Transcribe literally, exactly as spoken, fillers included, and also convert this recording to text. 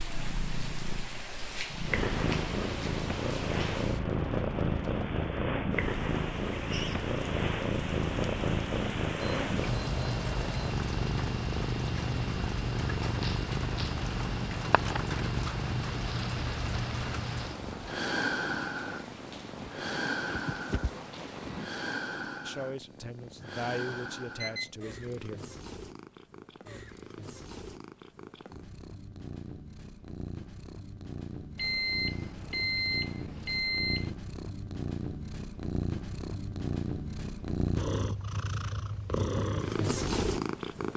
Shows attendance the value which he attached to his mood here.